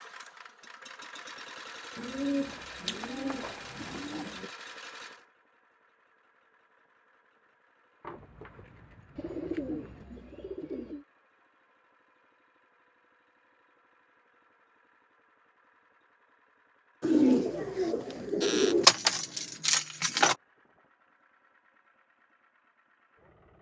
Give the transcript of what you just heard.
(no speech)